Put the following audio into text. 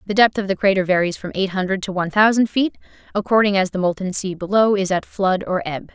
The depth of the crater varies from 800 to 1,000 feet, according as the molten sea below is at flood or ebb.